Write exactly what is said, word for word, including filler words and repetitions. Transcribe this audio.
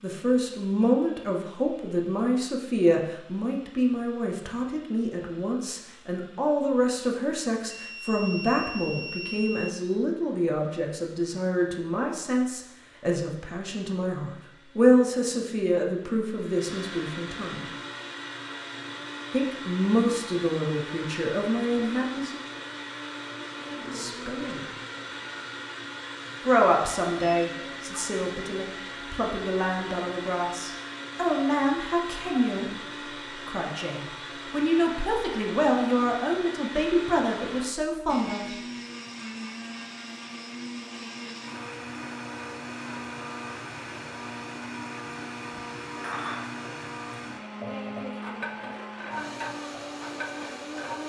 The first moment of hope that my Sophia might be my wife taught it me at once, and all the rest of her sex from that moment became as little the objects of desire to my sense as of passion to my heart. Well, says Sophia, the proof of this must be from time. Think, most adorable creature, of my own happiness and despair. Grow up someday, said Cyril bitterly, plumping the lamb down on the grass. Oh, lamb, how can you? Cried Jane, when you know perfectly well you're our own little baby brother that we're so fond of.